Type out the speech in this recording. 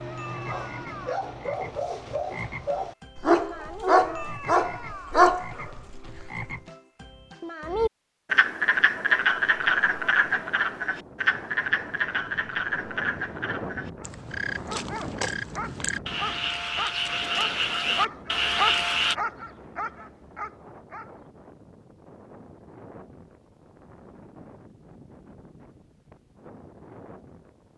(no speech)